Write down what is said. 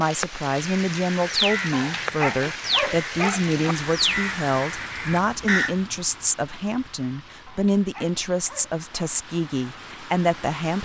my surprise when the General told me, further, that these meetings were to be held not in the interests of Hampton, but in the interests of Tuskegee, and that the Hampton